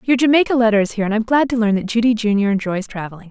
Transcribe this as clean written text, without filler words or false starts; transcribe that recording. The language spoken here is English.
Your Jamaica letter is here, and I'm glad to learn that Judy Jr. enjoys traveling.